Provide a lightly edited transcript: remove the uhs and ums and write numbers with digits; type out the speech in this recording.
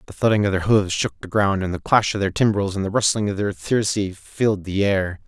The thudding of their hooves shook the ground, and the clash of their timbrels and the rustling of their thyrsi filled the air.